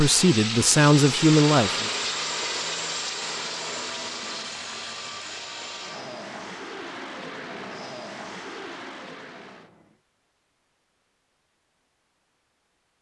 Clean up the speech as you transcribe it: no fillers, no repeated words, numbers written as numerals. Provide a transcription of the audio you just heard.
preceded the sounds of human life.